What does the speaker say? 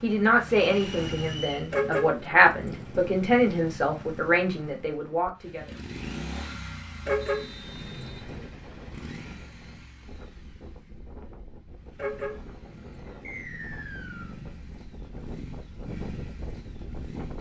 He did not say anything to him then of what had happened, but contented himself with arranging that they would walk together.